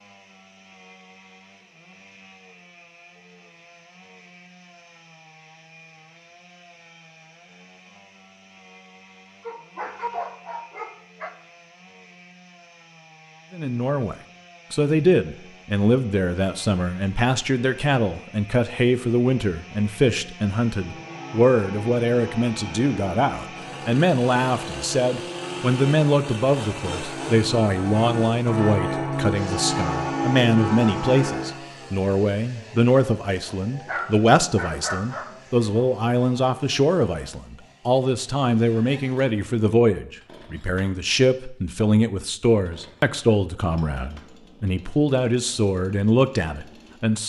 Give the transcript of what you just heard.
In Norway. So they did, and lived there that summer, and pastured their cattle, and cut hay for the winter, and fished and hunted. Word of what Eric meant to do got out, and men laughed and said, when the men looked above the cliff, they saw a long line of white cutting the sky. A man of many places. Norway, the north of Iceland, the west of Iceland, those little islands off the shore of Iceland. All this time they were making ready for the voyage, repairing the ship and filling it with stores. Next old comrade, and he pulled out his sword and looked at it, and